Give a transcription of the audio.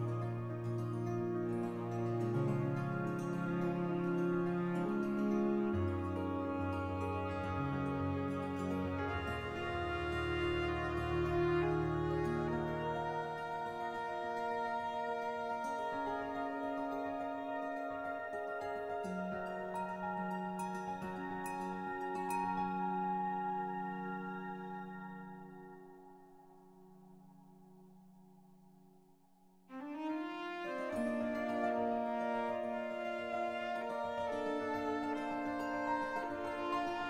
(no speech)